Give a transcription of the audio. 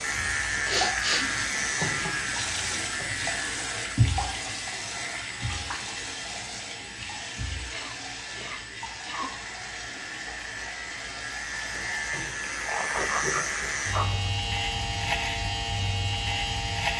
(no speech)